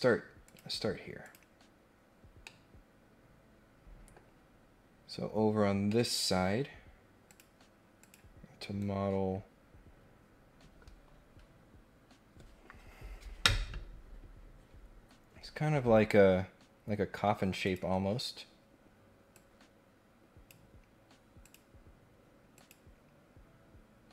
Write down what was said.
start here. So over on this side, to model it's kind of like a coffin shape almost.